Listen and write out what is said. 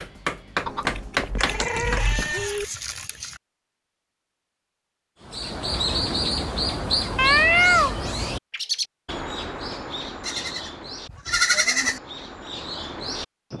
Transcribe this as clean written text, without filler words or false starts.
(no speech)